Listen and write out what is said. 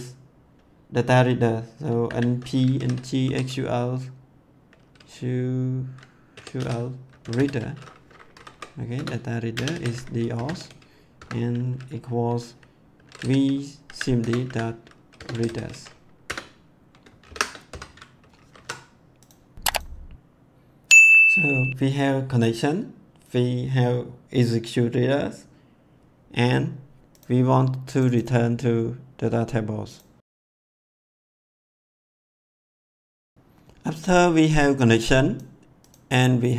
data reader. So np ngxul reader. Okay, data reader is the auth and equals vcmd.readers. So we have connection, we have execute readers, and we want to return to data tables. After we have connection and we